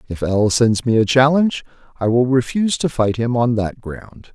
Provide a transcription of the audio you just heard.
If L sends me a challenge, I will refuse to fight him on that ground.